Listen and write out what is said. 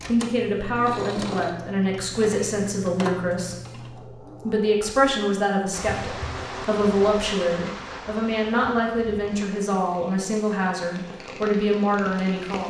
indicated a powerful intellect and an exquisite sense of the ludicrous. But the expression was that of a skeptic, of a voluptuary, of a man not likely to venture his all on a single hazard, or to be a martyr in any cause.